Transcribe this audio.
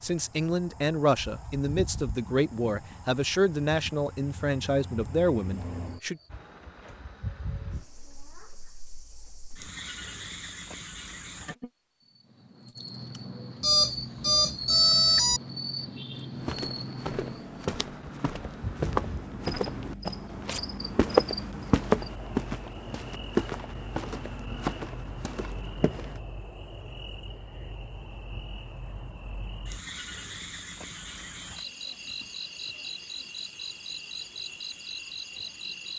Since England and Russia, in the midst of the Great War, have assured the national enfranchisement of their women, should